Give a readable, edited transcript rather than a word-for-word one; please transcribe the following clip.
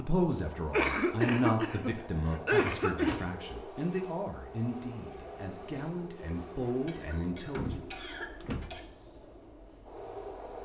Suppose, after all, I am not the victim of atmospheric attraction, and they are, indeed, as gallant and bold and intelligent.